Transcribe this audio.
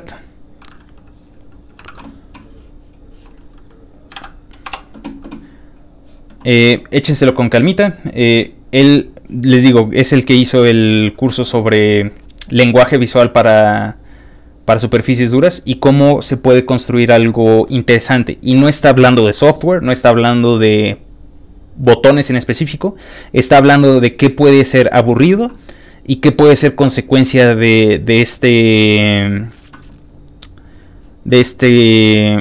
Échenselo con calmita. Él, les digo, es el que hizo el curso sobre lenguaje visual para superficies duras y cómo se puede construir algo interesante. Y no está hablando de software, no está hablando de botones en específico, está hablando de qué puede ser aburrido y qué puede ser consecuencia de este